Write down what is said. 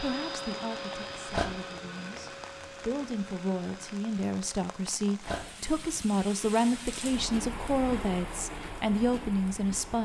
Perhaps the architects of the little rooms, building for royalty and aristocracy, took as models the ramifications of coral beds and the openings in a sponge